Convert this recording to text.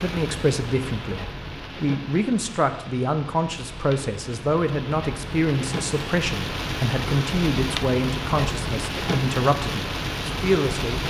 Let me express it differently. We reconstruct the unconscious process as though it had not experienced suppression and had continued its way into consciousness uninterruptedly, fearlessly